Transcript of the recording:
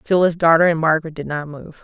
Zillah's daughter and Margaret did not move.